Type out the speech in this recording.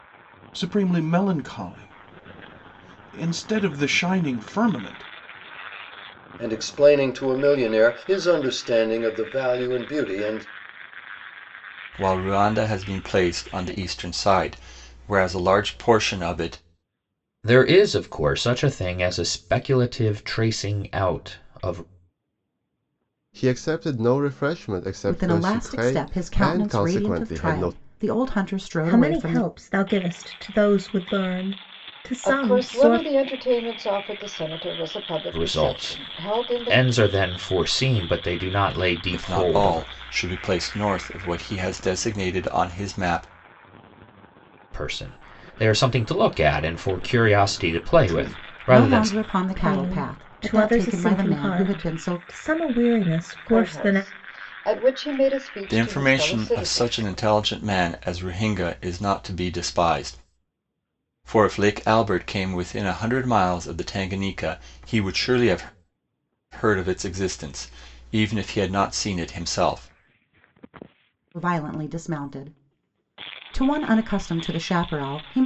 supremely melancholy, instead of the shining firmament. And explaining to a millionaire his understanding of the value and beauty and... While Rwanda has been placed on the eastern side, whereas a large portion of it... There is, of course, such a thing as a speculative tracing out of... He accepted no refreshment except with an elastic step, his countenance radiant of triumph. The old hunter strode away from... How many helps thou givest to those with burn? To some, of course, one of the entertainments offered the senator was a public results. Ends are then foreseen, but they do not lay deep hold. Not all should be placed north of what he has designated on his map. Person. They are something to look at and for curiosity to play with, rather than... No longer upon the cattle path, to others taken by the man who had been so... Some a weariness worse than... At which he made a speech. The information of such an intelligent man as Ruhinga is not to be despised. For if Lake Albert came within 100 miles of the Tanganyika, he would surely have heard of its existence, even if he had not seen it himself. Violently dismounted. To one unaccustomed to the chaparral, he